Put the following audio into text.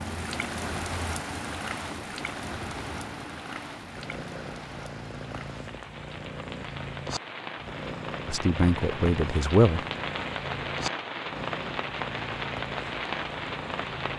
Steve Banquet waited his will.